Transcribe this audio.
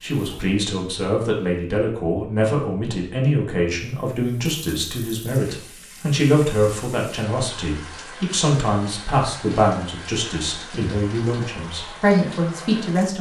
She was pleased to observe that Lady Delacour never omitted any occasion of doing justice to his merit, and she loved her for that generosity, which sometimes passed the bounds of justice in her eulogiums. Pregnant for his feet to rest